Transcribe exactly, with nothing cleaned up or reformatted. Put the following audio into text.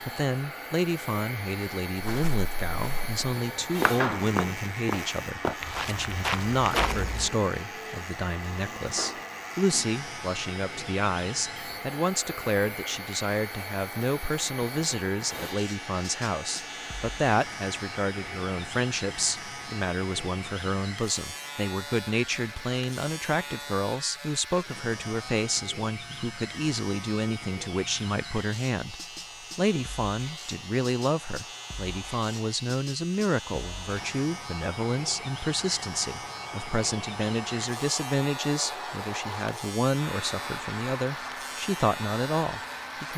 But then, Lady Fawn hated Lady Linlithgow, as only two old women can hate each other, and she had not heard the story of the diamond necklace. Lucy, blushing up to the eyes, had once declared that she desired to have no personal visitors at Lady Fawn's house, but that, as regarded her own friendships, the matter was one for her own bosom. They were good-natured, plain, unattractive girls, who spoke of her to her face as one who could easily do anything to which she might put her hand. Lady Fawn did really love her. Lady Fawn was known as a miracle of virtue, benevolence, and persistency. Of present advantages or disadvantages, whether she had the one or suffered from the other, she thought not at all.